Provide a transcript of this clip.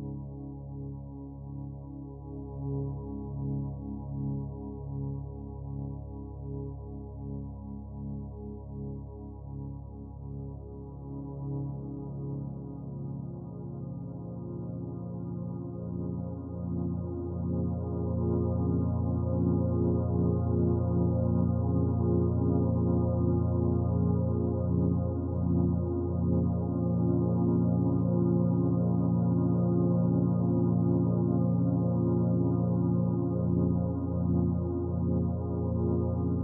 (no speech)